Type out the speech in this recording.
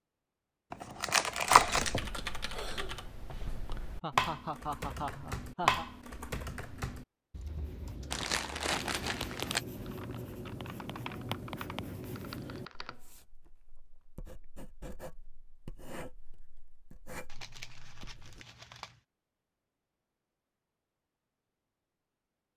(no speech)